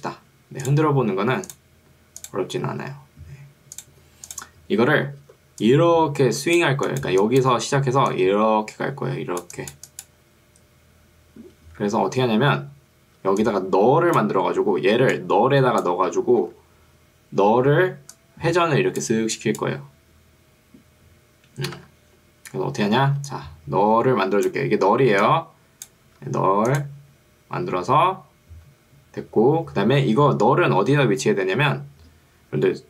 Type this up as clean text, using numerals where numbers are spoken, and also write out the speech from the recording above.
싶다. 네, 흔들어 보는 거는 어렵진 않아요. 네. 이거를 이렇게 스윙할 거예요. 그러니까 여기서 시작해서 이렇게 갈 거예요. 이렇게. 그래서 어떻게 하냐면 여기다가 널을 만들어 가지고 얘를 널에다가 넣어 가지고 널을 회전을 이렇게 쓱 시킬 거예요. 그래서 어떻게 하냐? 자, 널을 만들어 줄게요. 이게 널이에요. 널 만들어서 됐고, 그 다음에 이거 널은 어디다 위치해야 되냐면, 여러분들